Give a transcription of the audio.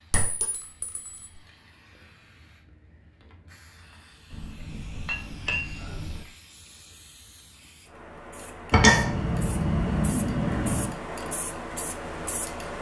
(no speech)